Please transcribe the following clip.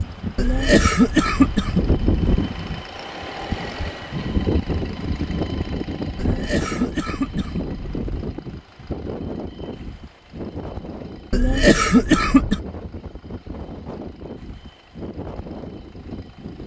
(no speech)